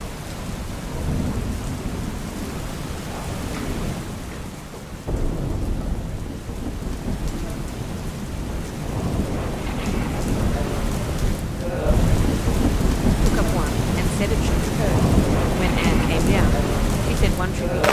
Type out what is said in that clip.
Look up 1 and said it should occur. When Anne came down, she said one should be